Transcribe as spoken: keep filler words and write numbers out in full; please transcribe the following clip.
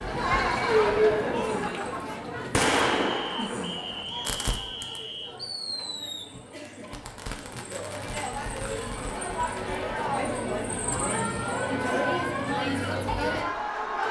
(no speech)